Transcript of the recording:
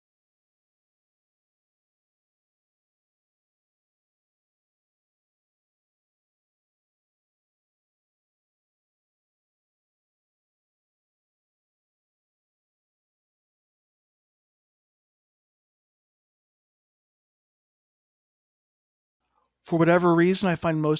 For whatever reason, I find most